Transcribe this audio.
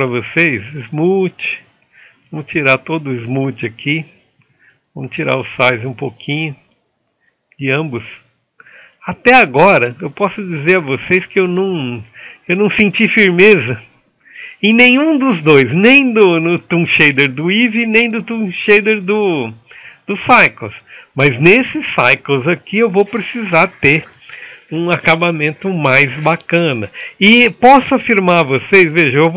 para vocês, smooth. Vamos tirar todo o smooth aqui. Vamos tirar o size um pouquinho de ambos. Até agora, eu posso dizer a vocês que eu não senti firmeza em nenhum dos dois. Nem no Toon Shader do Eevee, nem do Toon Shader do Cycles. Mas nesses Cycles aqui eu vou precisar ter um acabamento mais bacana. E posso afirmar a vocês, vejam,